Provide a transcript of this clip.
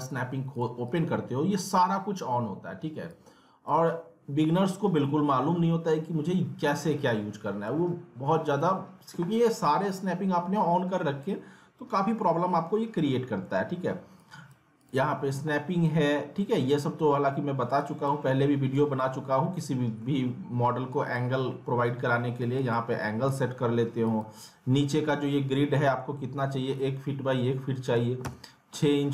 Snapping open करते हो ये सारा कुछ ऑन होता है, ठीक है। और बिगनर्स को बिल्कुल मालूम नहीं होता है कि मुझे कैसे क्या यूज करना है, वो बहुत ज़्यादा, क्योंकि ये सारे स्नैपिंग आपने ऑन कर रखे तो काफ़ी प्रॉब्लम आपको ये क्रिएट करता है, ठीक है। यहाँ पे स्नैपिंग है, ठीक है, ये सब तो हालांकि मैं बता चुका हूँ, पहले भी वीडियो बना चुका हूँ। किसी भी मॉडल को एंगल प्रोवाइड कराने के लिए यहाँ पे एंगल सेट कर लेते हो। नीचे का जो ये ग्रिड है आपको कितना चाहिए, 1 फीट बाई 1 फीट चाहिए, 6 इंच